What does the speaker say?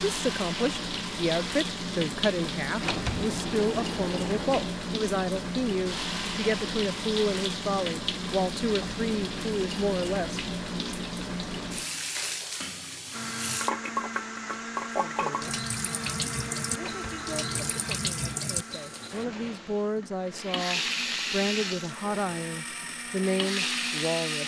This accomplished, the outfit, though cut in half, was still a formidable foe. It was idle, he knew, to get between a fool and his folly, while 2 or 3 fools more or less. One of these boards I saw branded with a hot iron the name Walrus.